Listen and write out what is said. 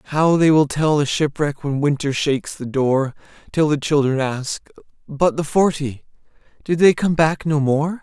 How they will tell the shipwreck when winter shakes the door, till the children ask, "But the 40, did they come back no more?"